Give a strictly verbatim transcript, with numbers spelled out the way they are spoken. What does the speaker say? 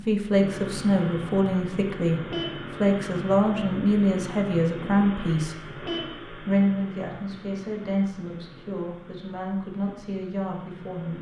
Three flakes of snow were falling thickly, flakes as large and nearly as heavy as a crown piece, rendering the atmosphere so dense and obscure that a man could not see a yard before him.